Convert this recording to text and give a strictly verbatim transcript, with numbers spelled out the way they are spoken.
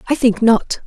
I think not.